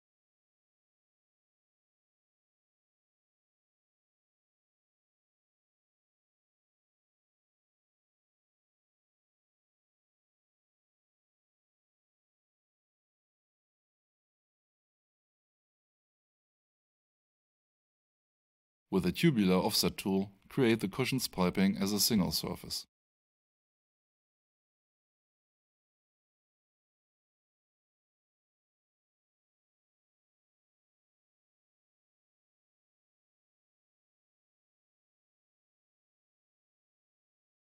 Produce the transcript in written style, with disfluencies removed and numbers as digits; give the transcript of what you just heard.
With the tubular offset tool, create the cushion's piping as a single surface.